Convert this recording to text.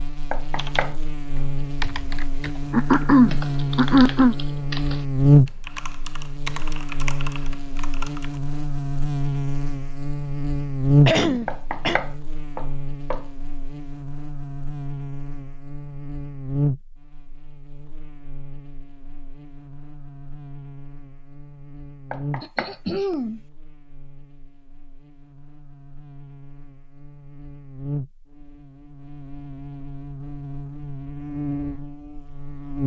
(no speech)